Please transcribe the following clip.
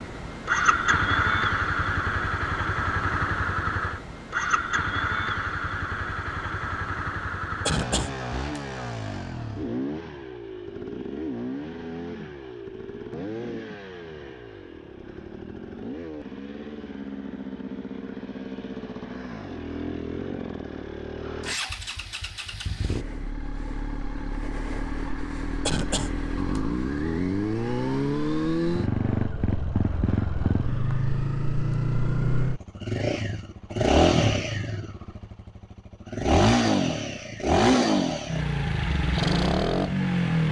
(no speech)